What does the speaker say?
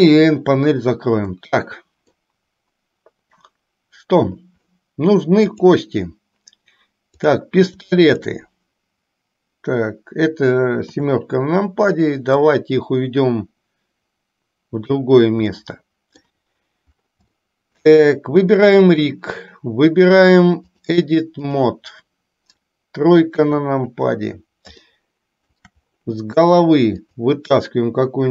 И панель закроем. Так. Что? Нужны кости. Так, пистолеты. Так, это семерка на нампаде. Давайте их уведем в другое место. Так, выбираем риг. Выбираем Edit Mode. Тройка на нампаде. С головы вытаскиваем какую-нибудь